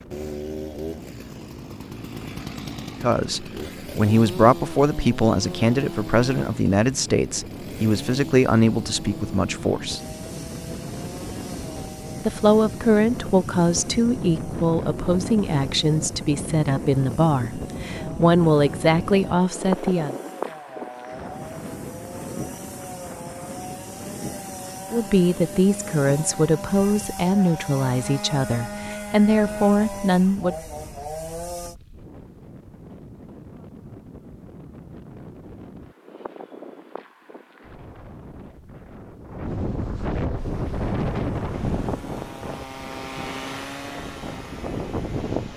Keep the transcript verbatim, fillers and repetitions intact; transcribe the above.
Because, when he was brought before the people as a candidate for President of the United States, he was physically unable to speak with much force. The flow of current will cause two equal opposing actions to be set up in the bar. One will exactly offset the other. It would be that these currents would oppose and neutralize each other, and therefore none would.